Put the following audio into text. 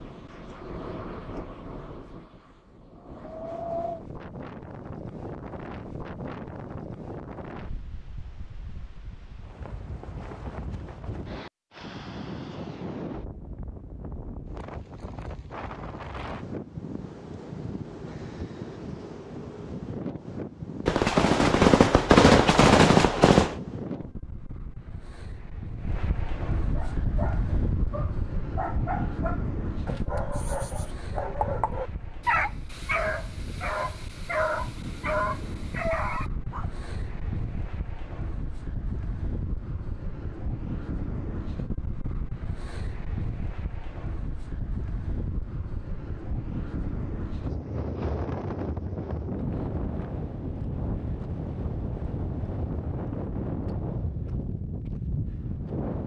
(no speech)